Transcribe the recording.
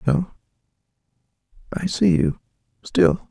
No? I see you. Still.